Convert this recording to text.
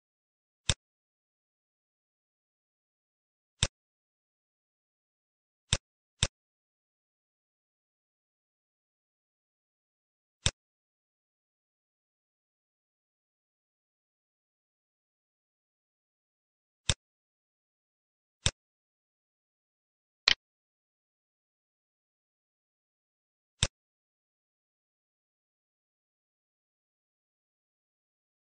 (no speech)